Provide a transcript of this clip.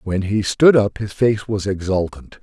When he stood up, his face was exultant.